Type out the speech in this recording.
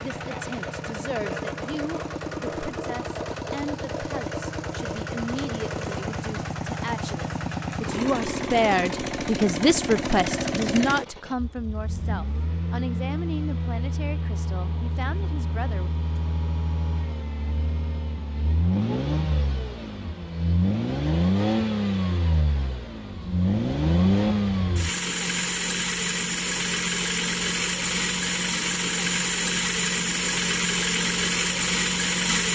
This attempt deserves that you, the princess, and the palace should be immediately reduced to ashes. But you are spared, because this request does not come from yourself." On examining the planetary crystal, he found that his brother